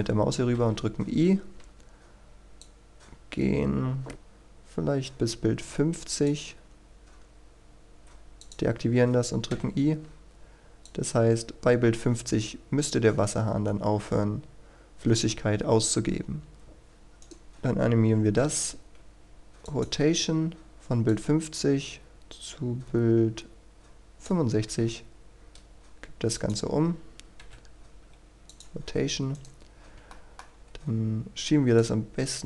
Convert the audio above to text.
mit der Maus hier rüber und drücken I. Gehen vielleicht bis Bild 50. Deaktivieren das und drücken I. Das heißt, bei Bild 50 müsste der Wasserhahn dann aufhören, Flüssigkeit auszugeben. Dann animieren wir das. Rotation von Bild 50 zu Bild 65. Gibt das Ganze um. Rotation. Dann schieben wir das am besten